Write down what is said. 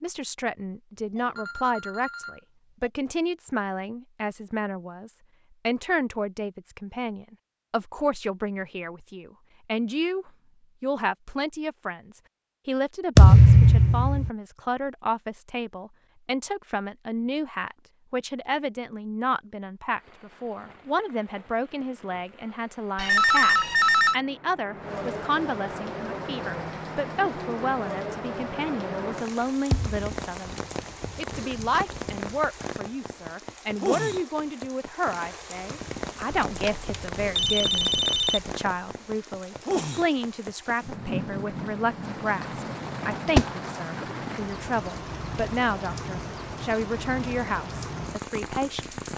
Mr. Stretton did not reply directly, but continued smiling, as his manner was, and turned toward David's companion. "Of course you'll bring her here with you, and you'll have plenty of friends." He lifted a box which had fallen from his cluttered office table and took from it a new hat which had evidently not been unpacked before. One of them had broken his leg and had to lie in a cast, and the other was convalescing from a fever, but both were well enough to be companionable with the lonely little Southerner. "It's to be life and work for you, sir, and what are you going to do with her, I say?" "I don't guess it's a very good one," said the child, ruefully, clinging to the scrap of paper with a reluctant grasp. "I thank you, sir, for your trouble. But now, doctor, shall we return to your house? The three patients